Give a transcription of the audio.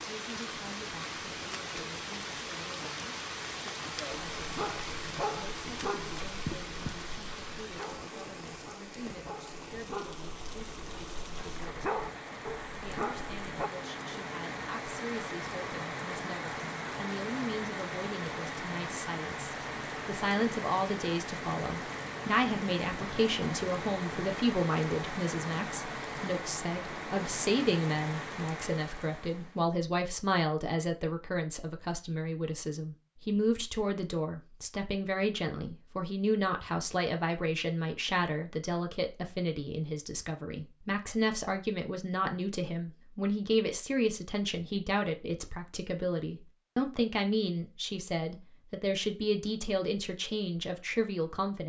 물질이 자기 마스크를 내리는 작전을 He understanding of this, she had seriously spoken was never come, and the only means of avoiding it was tonight's silence, the silence of all the days to follow. "I have made application to a home for the feeble-minded, Mrs. Max," Noakes said. "Of saving men," Maxineff corrected, while his wife smiled as at the recurrence of a customary witticism. He moved toward the door, stepping very gently, for he knew not how slight a vibration might shatter the delicate affinity in his discovery. Maxineff's argument was not new to him. When he gave it serious attention, he doubted its practicability. "I don't think I mean," she said, "that there should be a detailed interchange of trivial confidence.